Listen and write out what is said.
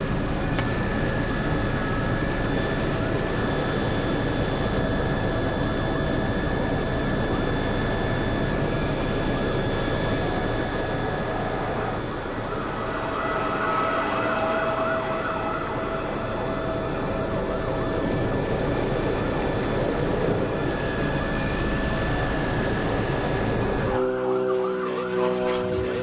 (no speech)